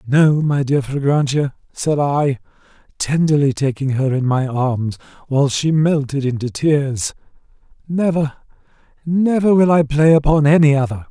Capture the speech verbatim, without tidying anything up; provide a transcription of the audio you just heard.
"No, my dear Fragrantia," said I, tenderly taking her in my arms, while she melted into tears. "Never, never will I play upon any other."